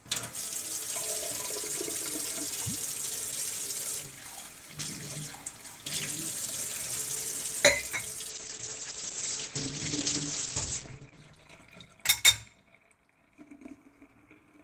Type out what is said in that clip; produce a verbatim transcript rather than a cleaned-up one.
(no speech)